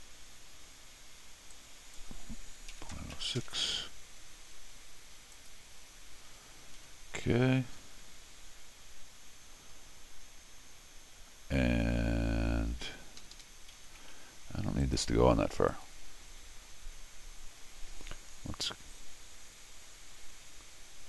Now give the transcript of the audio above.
0.06. Okay. And I don't need this to go on that far. Let's